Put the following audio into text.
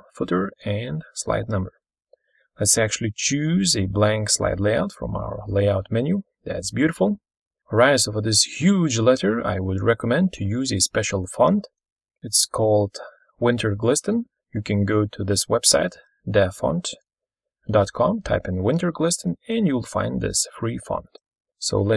footer, and slide number. Let's actually choose a blank slide layout from our layout menu. That's beautiful. Alright, so for this huge letter, I would recommend to use a special font. It's called Winter Gliston. You can go to this website, dafont.com, type in Winter Gliston, and you'll find this free font. So let's